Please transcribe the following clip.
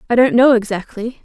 I don't know exactly.